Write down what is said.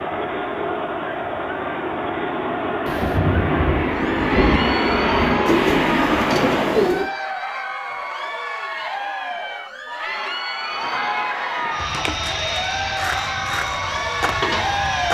(no speech)